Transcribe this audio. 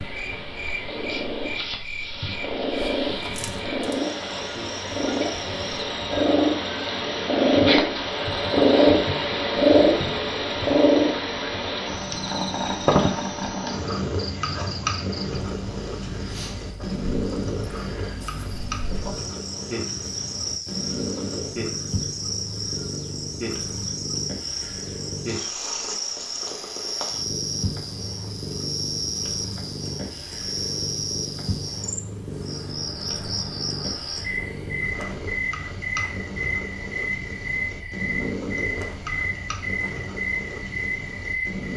(no speech)